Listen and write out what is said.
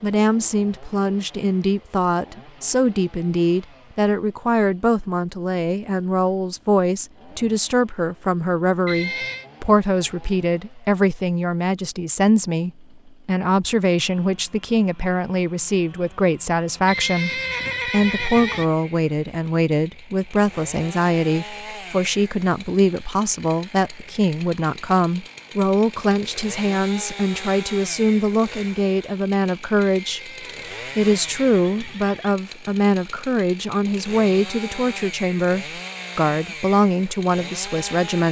Madame seemed plunged in deep thought, so deep indeed that it required both Montalais and Raoul's voice to disturb her from her reverie. Porthos repeated, "Everything your Majesty sends me," an observation which the king apparently received with great satisfaction. And the poor girl waited and waited with breathless anxiety, for she could not believe it possible that the king would not come. Raoul clenched his hands and tried to assume the look and gait of a man of courage. It is true, but of a man of courage on his way to the torture chamber, guard belonging to one of the Swiss regiments.